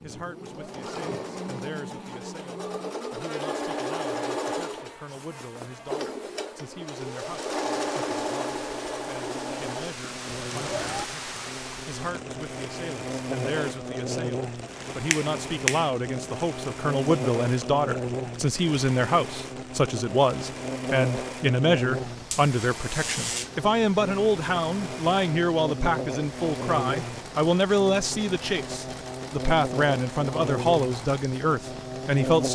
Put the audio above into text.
His heart was with the assailants, and theirs with the assailed. And he would not speak aloud about the hurts of Colonel Woodville and his daughter, since he was in their hut, and in measure, his heart was with the assailants, and theirs with the assailed. But he would not speak aloud against the hopes of Colonel Woodville and his daughter, since he was in their house, such as it was, and, in a measure, under their protection. If I am but an old hound, lying here while the pack is in full cry, I will nevertheless see the chase. The path ran in front of other hollows dug in the earth, and he felt